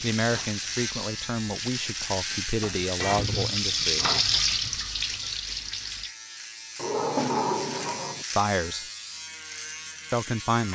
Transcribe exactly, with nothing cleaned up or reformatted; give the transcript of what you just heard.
The Americans frequently term what we should call cupidity a loggable industry. Fires. Shall confine